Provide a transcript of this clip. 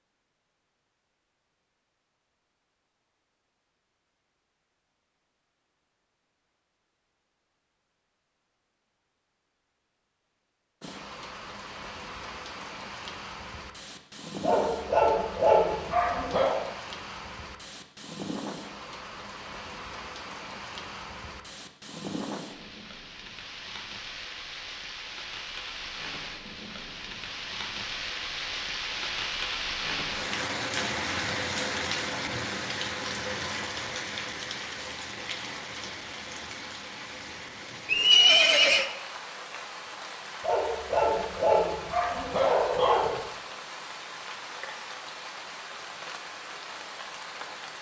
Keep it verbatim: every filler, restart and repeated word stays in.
(no speech)